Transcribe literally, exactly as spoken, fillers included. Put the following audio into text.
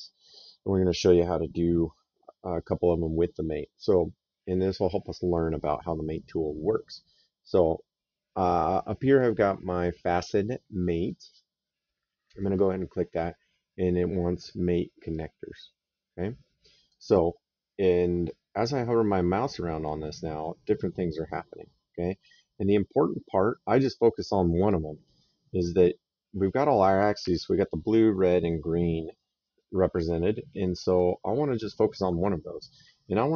And we're going to show you how to do a couple of them with the mate. So, and this will help us learn about how the mate tool works. So uh, up here I've got my faceted mate. I'm going to go ahead and click that, and it wants mate connectors. Okay, so and as I hover my mouse around on this now, different things are happening. Okay, and the important part, I just focus on one of them, is that we've got all our axes. We got the blue, red, and green represented, and so I want to just focus on one of those, and I want